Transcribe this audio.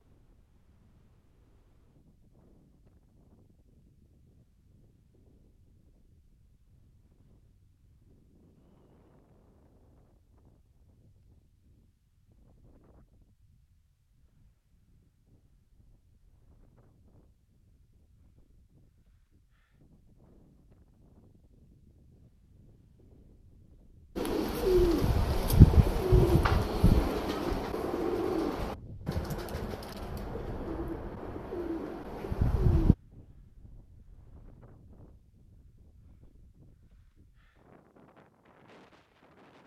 (no speech)